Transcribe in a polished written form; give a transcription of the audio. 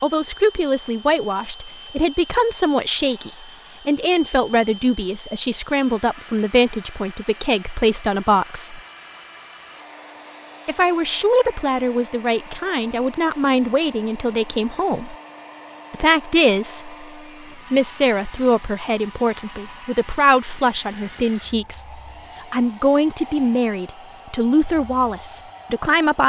Although scrupulously whitewashed, it had become somewhat shaky, and Anne felt rather dubious as she scrambled up from the vantage point of the keg placed on a box. If I were sure the platter was the right kind, I would not mind waiting until they came home. The fact is," Miss Sarah threw up her head importantly, with a proud flush on her thin cheeks, "I'm going to be married to Luther Wallace, to climb up on